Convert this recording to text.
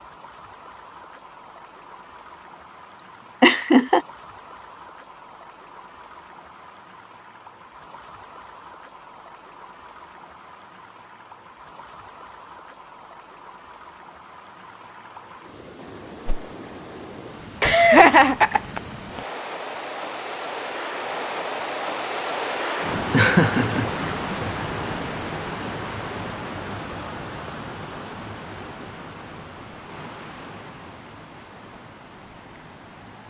(no speech)